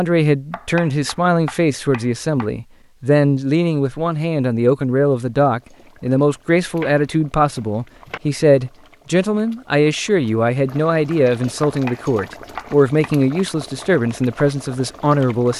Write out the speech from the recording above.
Andre had turned his smiling face towards the assembly. Then, leaning with one hand on the oaken rail of the dock, in the most graceful attitude possible, he said, "Gentlemen, I assure you I had no idea of insulting the court, or of making a useless disturbance in the presence of this honorable assembly.